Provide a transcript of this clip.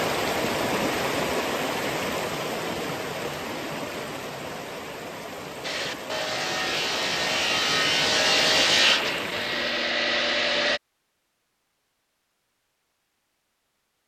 (no speech)